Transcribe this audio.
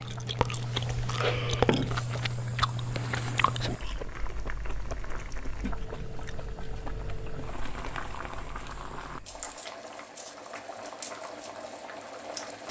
(no speech)